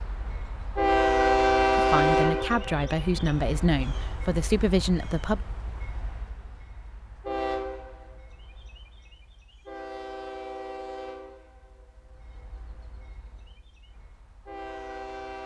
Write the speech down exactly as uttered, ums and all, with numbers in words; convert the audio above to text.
Find then a cab driver whose number is known for the supervision of the pub.